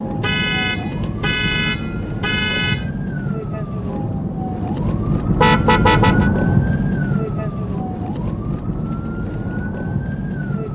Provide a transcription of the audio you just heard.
(no speech)